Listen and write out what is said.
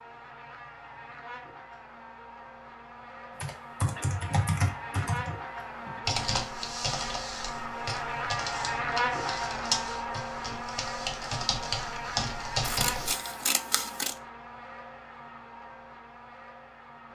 (no speech)